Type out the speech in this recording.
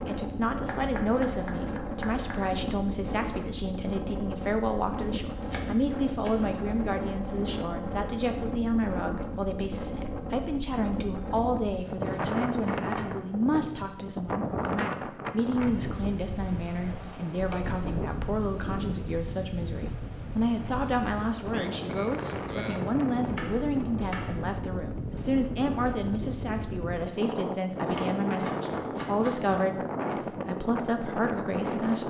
and took not the slightest notice of me. To my surprise, she told Mrs. Saxby that she intended taking a farewell walk to the shore. I meekly followed my grim guardians to the shore and sat dejectedly on my rug while they paced the sand. I've been chattering to him all day, for there are times when I absolutely must talk to someone or go mad. Meeting you in this clandestine manner, and thereby causing that poor little conscience of yours such misery. When I had sobbed out my last words, she rose, swept me one glance of withering contempt, and left the room. As soon as Aunt Martha and Mrs. Saxby were at a safe distance, I began my message. All discovered. I plucked up heart of grace and asked